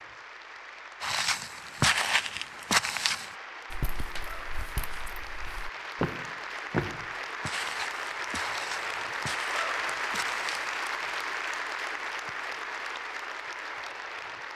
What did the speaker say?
(no speech)